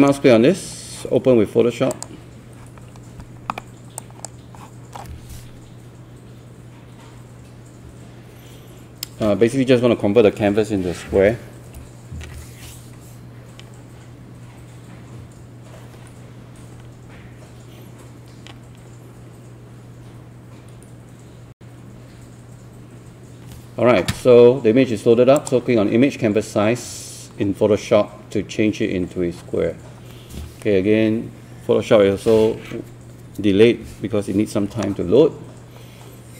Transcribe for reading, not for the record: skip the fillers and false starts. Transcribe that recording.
Mouse click on this, open with Photoshop. Basically just want to convert the canvas into a square. Alright, so the image is loaded up, so click on image canvas size in Photoshop to change it into a square. Okay, again, Photoshop is also delayed because it needs some time to load.